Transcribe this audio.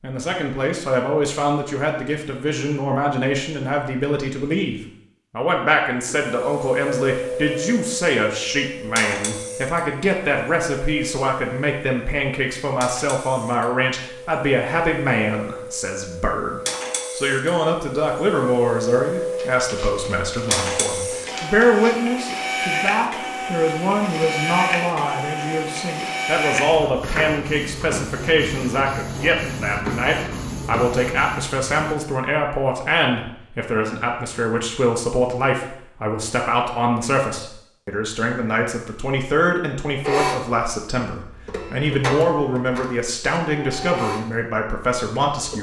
In the second place, I have always found that you had the gift of vision or imagination and have the ability to believe. I went back and said to Uncle Emsley, "Did you say a sheep man? If I could get that recipe so I could make them pancakes for myself on my ranch, I'd be a happy man," says Bird. "So you're going up to Doc Livermore's, are you?" asked the postmaster long for him. "Bear witness to that there is one who is not alive, as you have seen." That was all the pancake specifications I could get that night. I will take atmosphere samples through an airport and, if there is an atmosphere which will support life, I will step out on the surface. During the nights of the 23rd and 24th of last September. And even more will remember the astounding discovery made by Professor Montesquieu